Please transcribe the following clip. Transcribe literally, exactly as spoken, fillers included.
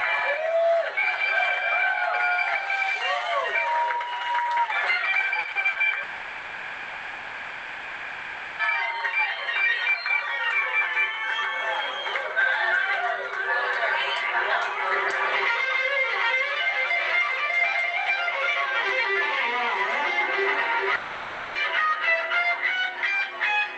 (no speech)